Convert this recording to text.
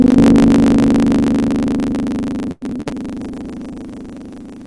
(no speech)